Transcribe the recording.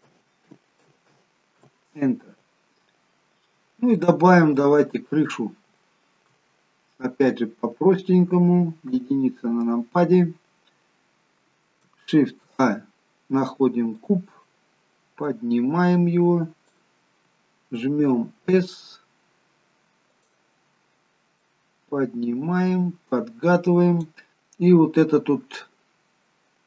Enter. Ну и добавим, давайте, крышу. Опять же по-простенькому. Единица на нампаде. Shift-A. Находим куб. Поднимаем его. Жмем S. Поднимаем. Подгадываем. И вот этот вот